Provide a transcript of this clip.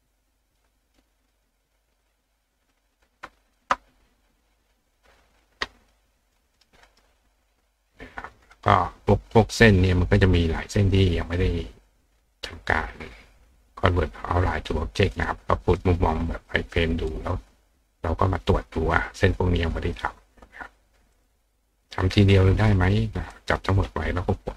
ก็พวกเส้นเนี่ยมันก็จะมีหลายเส้นที่ยังไม่ได้ทำการ convert outline to object นะครับเราพูดมุมมองแบบไฟเฟรมดูแล้วเราก็มาตรวจดูว่าเส้นพวกนี้ยังไม่ได้ทำนะครับทำทีเดียวได้ไหมจับทั้งหมดไว้แล้วก็กด